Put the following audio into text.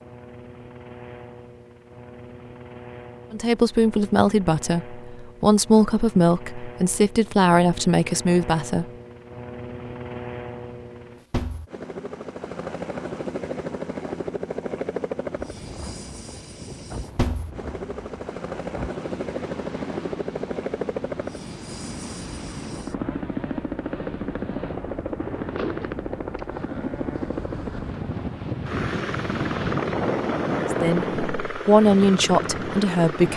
1 tablespoonful of melted butter, 1 small cup of milk, and sifted flour enough to make a smooth batter. Then 1 onion chopped and a herb bouquet.